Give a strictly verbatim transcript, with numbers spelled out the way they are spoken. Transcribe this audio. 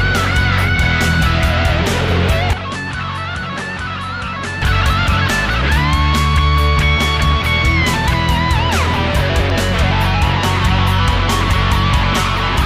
(no speech)